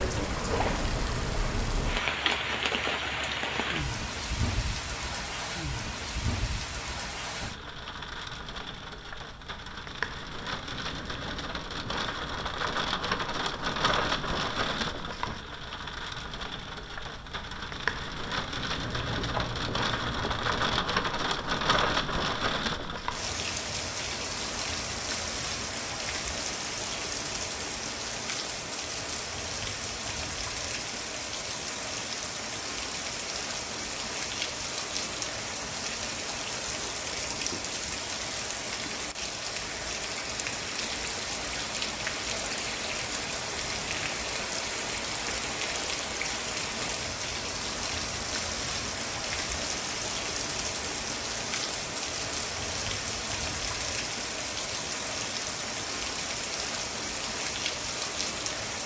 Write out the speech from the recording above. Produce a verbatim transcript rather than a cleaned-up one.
(no speech)